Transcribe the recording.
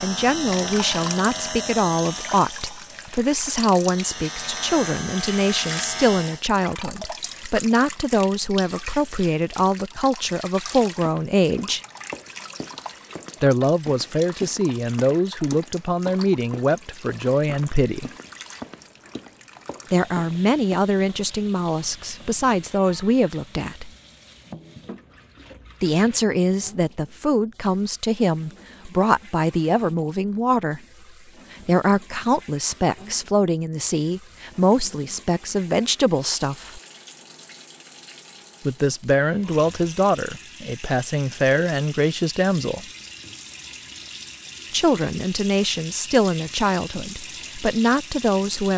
In general, we shall not speak at all of ought, for this is how one speaks to children and to nations still in their childhood, but not to those who have appropriated all the culture of a full-grown age. Their love was fair to see, and those who looked upon their meeting wept for joy and pity. There are many other interesting mollusks besides those we have looked at. The answer is that the food comes to him, brought by the ever-moving water. There are countless specks floating in the sea, mostly specks of vegetable stuff. With this baron dwelt his daughter, a passing fair and gracious damsel. Children and to nations still in their childhood, but not to those who have